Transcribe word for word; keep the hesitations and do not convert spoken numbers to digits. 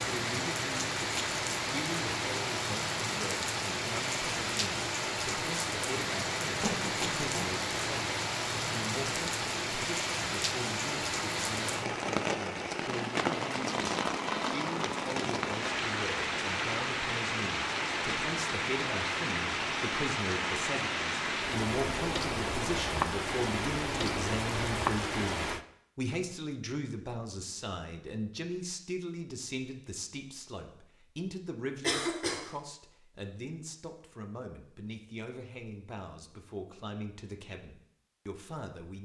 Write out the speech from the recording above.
The prisoner at the sentence in a more comfortable position before beginning to examine him for his doing. We hastily drew the boughs aside, and Jimmy steadily descended the steep slope, entered the rivulet, crossed, and then stopped for a moment beneath the overhanging boughs before climbing to the cabin. Your father, we